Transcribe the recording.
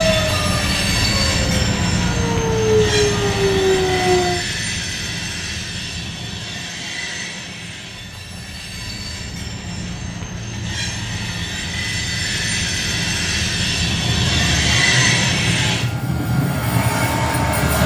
(no speech)